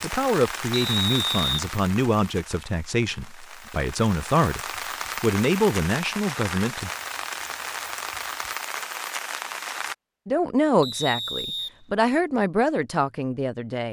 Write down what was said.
The power of creating new funds upon new objects of taxation by its own authority would enable the national government to... Don't know exactly, but I heard my brother talking the other day.